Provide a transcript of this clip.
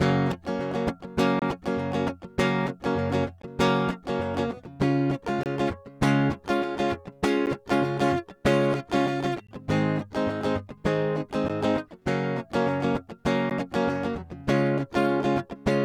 (no speech)